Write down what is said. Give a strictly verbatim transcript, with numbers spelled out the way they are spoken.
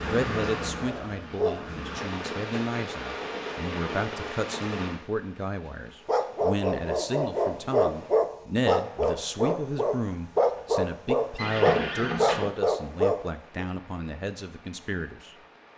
Red-headed, squint-eyed bully and his chains had their knives out, and were about to cut some of the important guy wires, when, at a signal from Tom, Ned, with a sweep of his broom, sent a big pile of dirt, sawdust, and lampblack down upon the heads of the conspirators.